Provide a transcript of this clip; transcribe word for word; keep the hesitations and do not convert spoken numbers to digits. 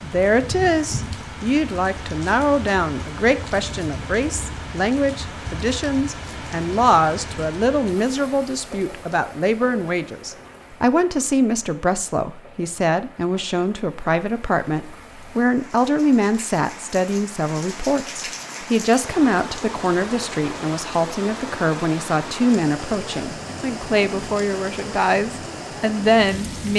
There it is. You'd like to narrow down a great question of race, language, traditions, and laws to a little miserable dispute about labor and wages. I went to see Mister Breslow, he said, and was shown to a private apartment where an elderly man sat studying several reports. He had just come out to the corner of the street and was halting at the curb when he saw two men approaching. Like clay before your worship dies, and then